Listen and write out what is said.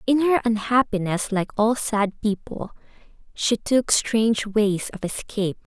In her unhappiness, like all sad people, she took strange ways of escape.